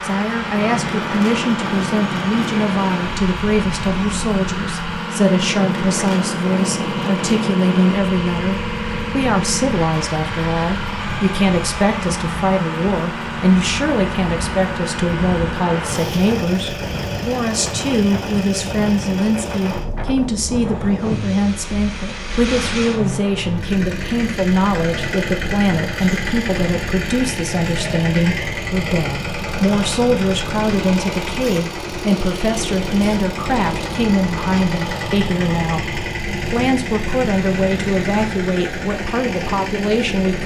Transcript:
"Sire, I ask your permission to present the Legion of Honor to the bravest of your soldiers," said a sharp, precise voice, articulating every letter. "We are civilized, after all. You can't expect us to fight a war, and you surely can't expect us to ignore the politic neighbors." Boris, too, with his friend Zelensky, came to see the Preobrazhensky banquet. With this realization came the painful knowledge that the planet and the people that had produced this understanding were dead. More soldiers crowded into the cave, and Professor Commander Kraft came in behind them, eager now. Plans were put underway to evacuate what part of the population we